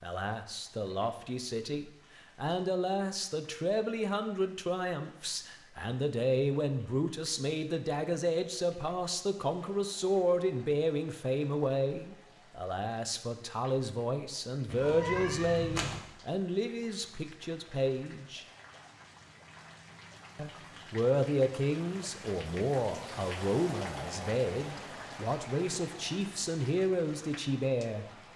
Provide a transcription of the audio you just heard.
Alas, the lofty city, and alas, the trebly 100 triumphs, and the day when Brutus made the dagger's edge surpass the conqueror's sword in bearing fame away. Alas for Tully's voice, and Virgil's lay, and Livy's pictured page. Worthier kings, or more, a Roman's bed, what race of chiefs and heroes did she bear?